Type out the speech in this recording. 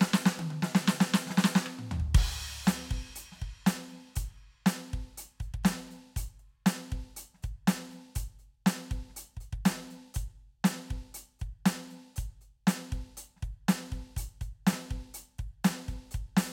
(no speech)